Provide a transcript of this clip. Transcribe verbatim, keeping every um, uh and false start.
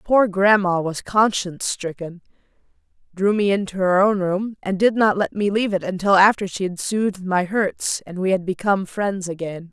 Poor Grandma was conscience-stricken, drew me into her own room, and did not let me leave it until after she had soothed my hurts, and we had become friends again.